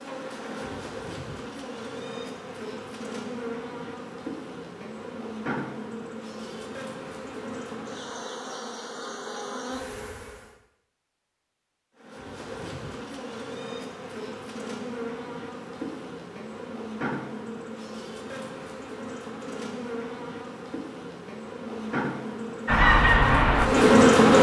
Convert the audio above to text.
(no speech)